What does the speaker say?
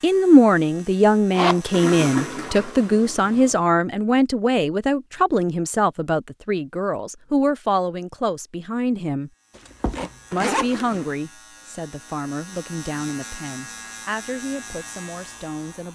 In the morning, the young man came in, took the goose on his arm, and went away without troubling himself about the 3 girls, who were following close behind him. "Must be hungry," said the farmer, looking down in the pen, after he had put some more stones and a